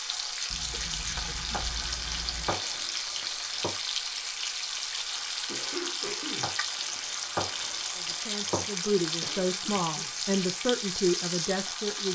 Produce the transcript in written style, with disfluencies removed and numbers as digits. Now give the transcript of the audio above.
The chances of booty were so small, and the certainty of a desperate